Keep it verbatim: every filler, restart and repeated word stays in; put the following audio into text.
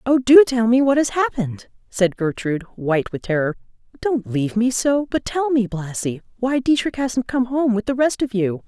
"Oh, do tell me what has happened," said Gertrude, white with terror. "Don't leave me so, but tell me, Blassie, why Dietrich hasn't come home with the rest of you."